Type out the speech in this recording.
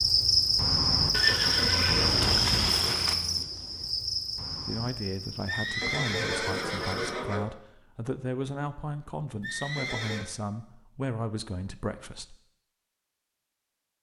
The idea that I had to climb those heights and banks of cloud, and that there was an alpine convent somewhere behind the sun where I was going to breakfast.